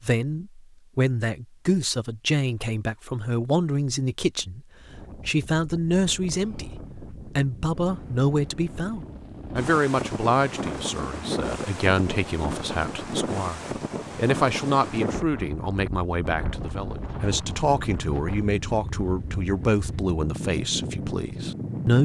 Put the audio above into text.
Then, when that goose of a Jane came back from her wanderings in the kitchen, she found the nurseries empty, and Bubba nowhere to be found. "I'm very much obliged to you, sir," he said, again taking off his hat to the squire. "And if I shall not be intruding, I'll make my way back to the village." "As to talking to her, you may talk to her till you're both blue in the face, if you please." "No,